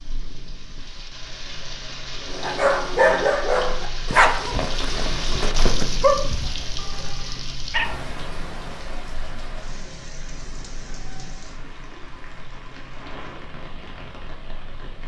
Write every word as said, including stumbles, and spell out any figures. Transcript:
(no speech)